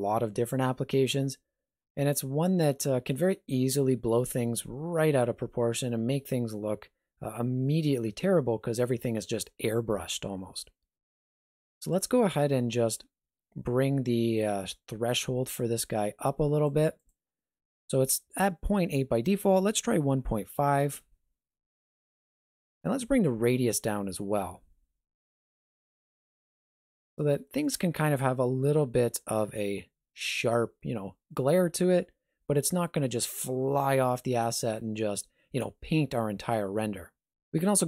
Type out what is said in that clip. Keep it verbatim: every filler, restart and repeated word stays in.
a lot of different applications, and it's one that uh, can very easily blow things right out of proportion and make things look uh, immediately terrible because everything is just airbrushed almost. So let's go ahead and just bring the uh, threshold for this guy up a little bit. So it's at zero point eight by default. Let's try one point five. And let's bring the radius down as well, so that things can kind of have a little bit of a sharp, you know, glare to it, but it's not going to just fly off the asset and just, you know, paint our entire render. We can also